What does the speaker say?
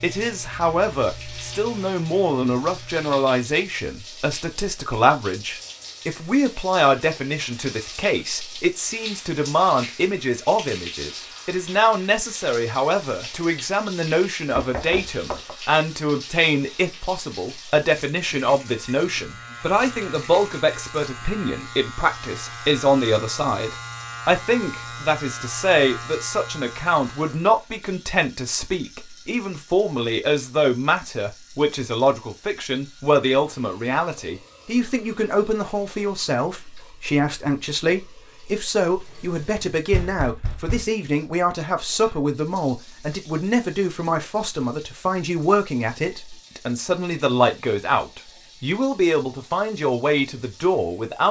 It is, however, still no more than a rough generalization, a statistical average. If we apply our definition to this case, it seems to demand images of images. It is now necessary, however, to examine the notion of a datum, and to obtain, if possible, a definition of this notion. But I think the bulk of expert opinion, in practice, is on the other side. I think, that is to say, that such an account would not be content to speak, even formally, as though matter, which is a logical fiction, were the ultimate reality. Do you think you can open the hole for yourself? She asked anxiously. If so, you had better begin now, for this evening we are to have supper with the mole, and it would never do for my foster mother to find you working at it. And suddenly the light goes out. You will be able to find your way to the door without